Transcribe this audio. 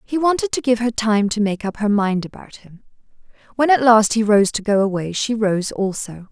He wanted to give her time to make up her mind about him. When at last he rose to go away, she rose also.